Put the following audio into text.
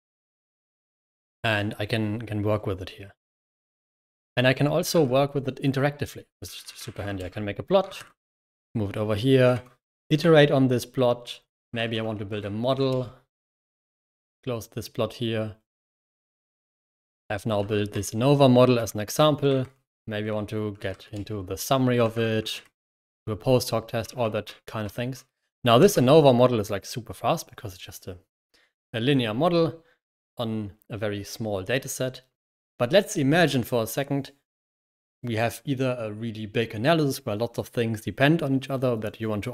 And I can work with it here. And I can also work with it interactively. This is super handy. I can make a plot, move it over here, iterate on this plot. Maybe I want to build a model. Close this plot here. I've now built this ANOVA model as an example. Maybe I want to get into the summary of it, do a post hoc test, all that kind of things. Now this ANOVA model is like super fast because it's just a linear model on a very small data set. But let's imagine for a second we have either a really big analysis where lots of things depend on each other that you want to